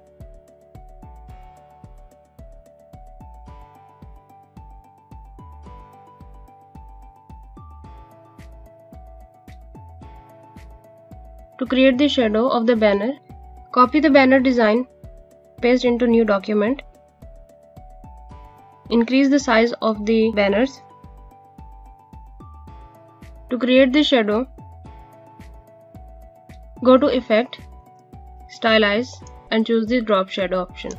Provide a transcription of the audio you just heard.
To create the shadow of the banner, copy the banner design, paste into new document. Increase the size of the banners. To create the shadow, go to Effect, Stylize and choose the Drop Shadow option.